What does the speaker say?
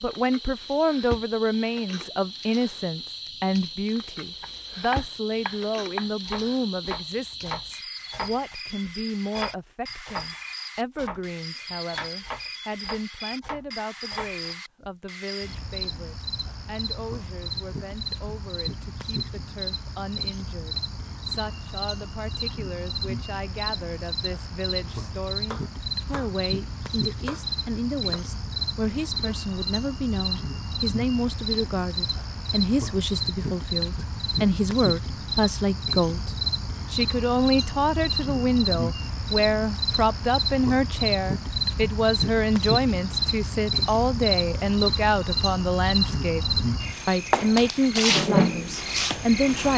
but when performed over the remains of innocence and beauty, thus laid low in the bloom of existence, what can be more affecting? Evergreens, however, had been planted about the grave of the village favorite, and osiers were bent over it to keep the turf uninjured. Such are the particulars which I gathered of this village story. Far away, in the east and in the west, where his person would never be known, his name was to be regarded, and his wishes to be fulfilled, and his word passed like gold. She could only totter to the window, where, propped up in her chair, it was her enjoyment to sit all day and look out upon the landscape. Right, and making great flowers, and then try